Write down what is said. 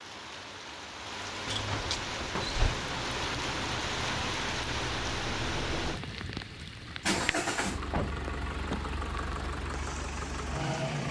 (no speech)